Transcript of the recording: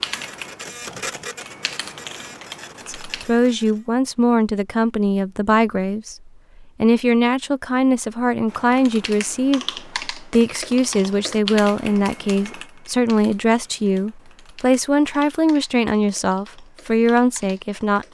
throws you once more into the company of the Bygraves, and if your natural kindness of heart inclines you to receive the excuses which they will, in that case, certainly address to you, place one trifling restraint on yourself, for your own sake, if not